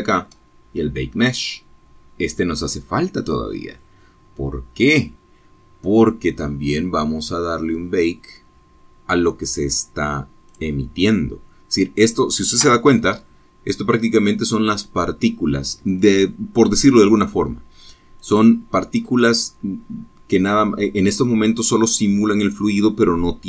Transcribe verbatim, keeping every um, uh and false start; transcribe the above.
acá. Y el Bake Mesh. Este nos hace falta todavía. ¿Por qué? Porque también vamos a darle un bake a lo que se está emitiendo. Es decir, esto, si usted se da cuenta, esto prácticamente son las partículas, de, por decirlo de alguna forma. Son partículas que nada, en estos momentos solo simulan el fluido, pero no